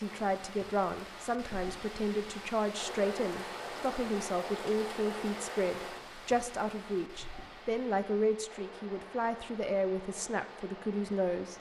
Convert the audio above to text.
He tried to get round, sometimes pretended to charge straight in, stopping himself with all 4 feet spread, just out of reach. Then, like a red streak, he would fly through the air with a snap for the kudu's nose.